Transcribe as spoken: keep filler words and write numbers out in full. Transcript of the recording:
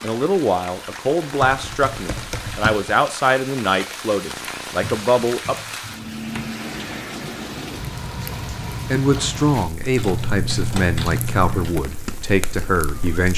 In a little while, a cold blast struck me, and I was outside in the night, floating, like a bubble up. And would strong, able types of men like Cowperwood take to her eventually?